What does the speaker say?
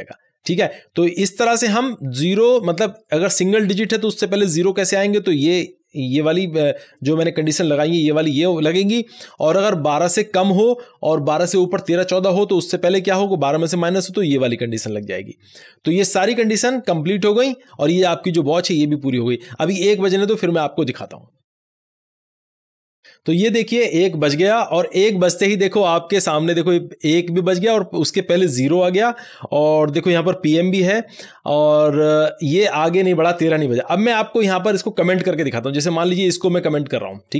ठीक है। तो इस तरह से हम 0 मतलब अगर सिंगल डिजिट है तो उससे पहले 0 कैसे आएंगे, तो ये वाली जो मैंने कंडीशन लगाई है ये वाली ये लगेंगी। और अगर 12 से कम हो और 12 से ऊपर 13, 14 हो तो उससे पहले क्या होगा, 12 में से माइनस हो तो ये वाली कंडीशन लग जाएगी। तो ये सारी कंडीशन कंप्लीट हो गई और ये आपकी जो वॉच है ये भी पूरी हो गई। अभी 1 बजने तो फिर मैं आपको दिखाता हूं। तो ये देखिए 1 बज गया और 1 बजते ही देखो आपके सामने देखो 1 भी बज गया और उसके पहले 0 आ गया और देखो यहाँ पर PM भी है और ये आगे नहीं बढ़ा, 13 नहीं बजा। अब मैं आपको यहाँ पर इसको कमेंट करके दिखाता हूँ। जैसे मान लीजिए इसको मैं कमेंट कर रहा हूँ, ठीक